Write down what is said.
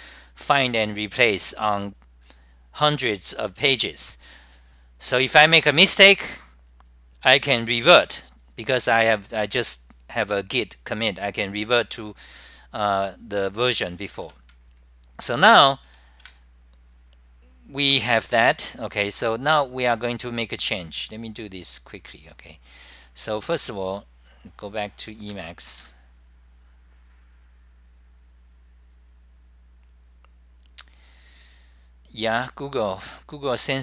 find and replace on hundreds of pages. So if I make a mistake, I can revert, because I just have a git commit. I can revert to the version before. So now we have that. Okay, so now we are going to make a change. Let me do this quickly. Okay, so first of all, go back to Emacs. Yeah, Google sends